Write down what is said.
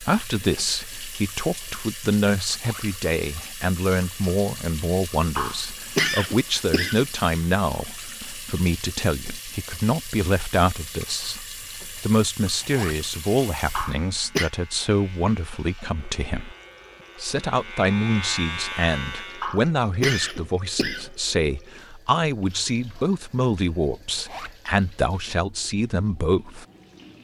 After this, he talked with the nurse every day and learned more and more wonders, of which there is no time now for me to tell you. He could not be left out of this, the most mysterious of all the happenings that had so wonderfully come to him. Set out thy moon seeds, and, when thou hearest the voices, say, I would seed both mouldy warps, and thou shalt see them both.